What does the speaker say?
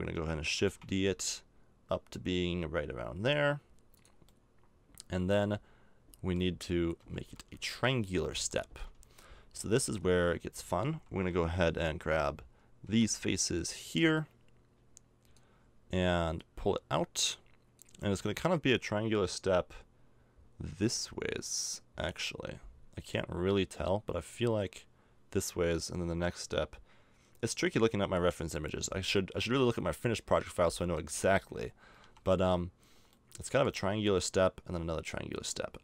We're going to go ahead and Shift D it up to being right around there. And then we need to make it a triangular step. So this is where it gets fun. We're going to go ahead and grab these faces here and pull it out. And it's going to kind of be a triangular step this ways, actually. I can't really tell, but I feel like this ways, and then the next step. It's tricky looking at my reference images. I should really look at my finished project file so I know exactly. But it's kind of a triangular step and then another triangular step.